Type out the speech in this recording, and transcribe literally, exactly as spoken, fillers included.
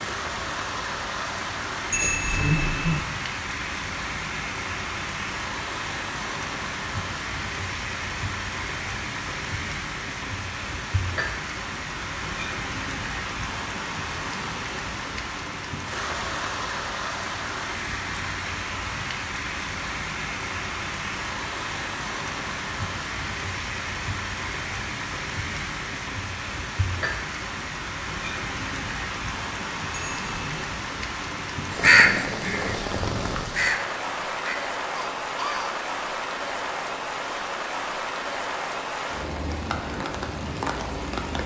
(no speech)